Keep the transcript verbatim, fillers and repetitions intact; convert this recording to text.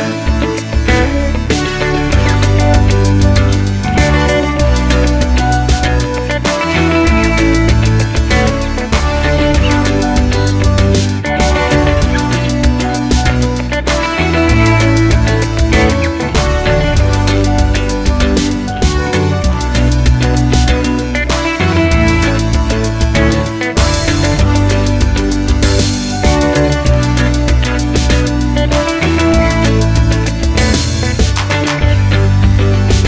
(no speech)